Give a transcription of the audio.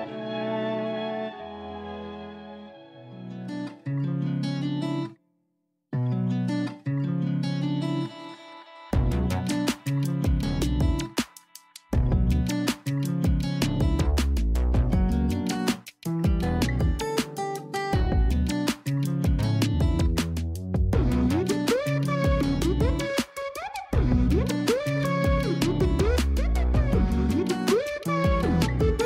(no speech)